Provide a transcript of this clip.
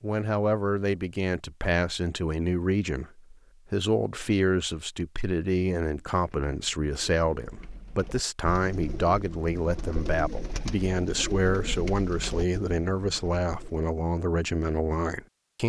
When, however, they began to pass into a new region, his old fears of stupidity and incompetence reassailed him. But this time he doggedly let them babble. He began to swear so wondrously that a nervous laugh went along the regimental line.